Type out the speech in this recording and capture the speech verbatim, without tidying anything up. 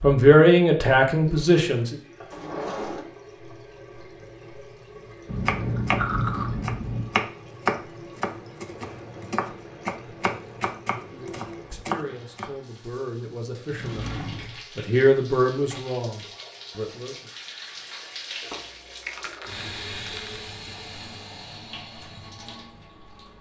from varying attacking positions. Experience told the bird it was a fisherman, but here the bird was wrong.